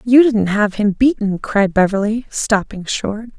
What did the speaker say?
You didn't have him beaten, cried Beverly, stopping short.